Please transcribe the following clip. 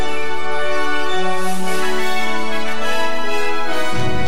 (no speech)